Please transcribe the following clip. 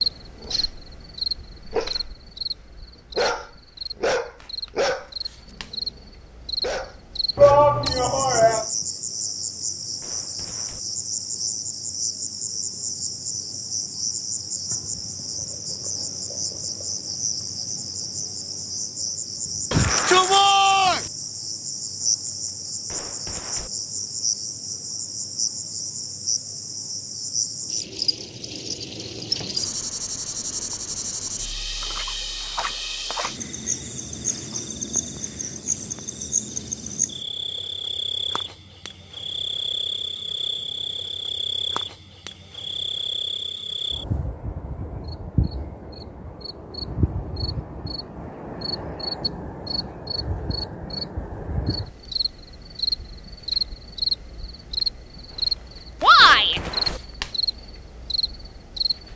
Why?